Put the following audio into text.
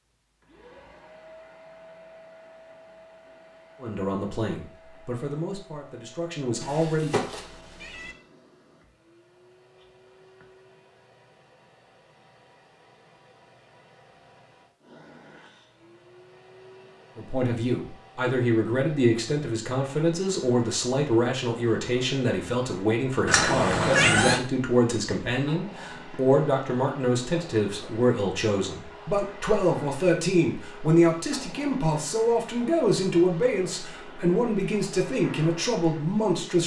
On the plane, but for the most part, the destruction was already done. Point of view. Either he regretted the extent of his confidences or the slight irrational irritation that he felt at waiting for his car affecting his attitude towards his companion, or Dr. Martineau's tentatives were ill-chosen. About 12 or 13, when the artistic impulse so often goes into abeyance and one begins to think in a troubled, monstrous